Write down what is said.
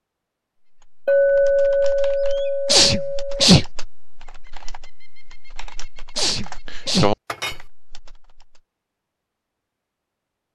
So